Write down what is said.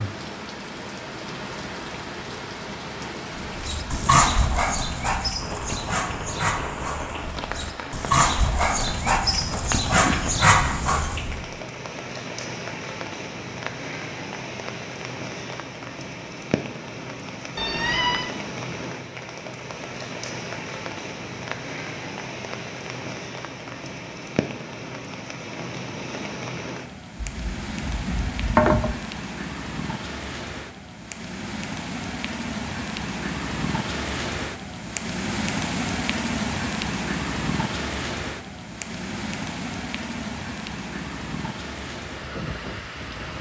(no speech)